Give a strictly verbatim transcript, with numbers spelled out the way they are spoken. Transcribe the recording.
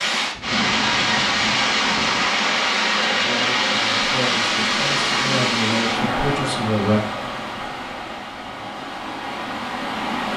Purchase your